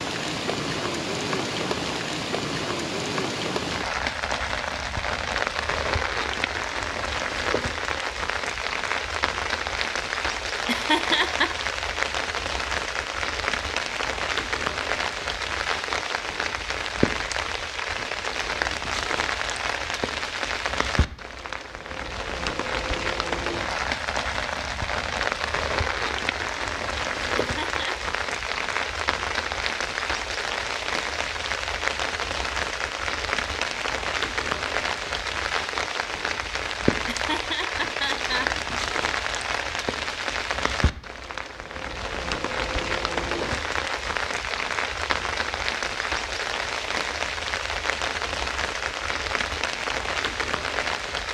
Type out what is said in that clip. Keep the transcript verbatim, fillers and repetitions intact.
(no speech)